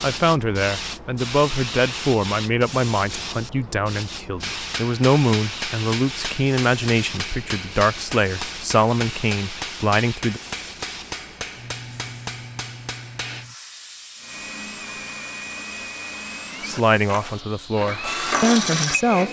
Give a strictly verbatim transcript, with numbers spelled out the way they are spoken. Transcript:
I found her there, and above her dead form I made up my mind to hunt you down and kill you. There was no moon, and Lelouch's keen imagination pictured the dark slayer, Solomon Kane, gliding through the sliding off onto the floor. And for himself,